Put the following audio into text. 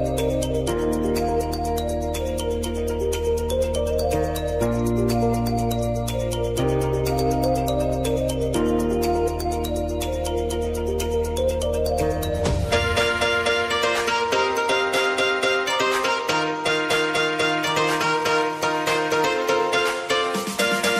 (no speech)